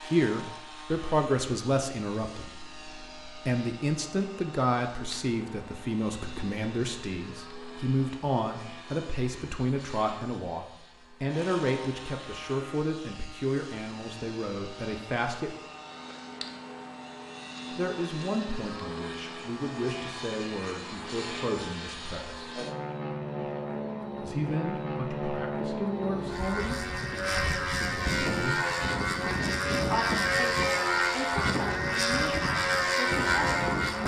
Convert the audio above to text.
Here, their progress was less interrupted, and the instant the guide perceived that the females could command their steeds, he moved on at a pace between a trot and a walk, and at a rate which kept the sure-footed and peculiar animals they rode at a fast yet. There is one point on which we would wish to say a word before closing this preface. Was he then but to practice the war of slavery?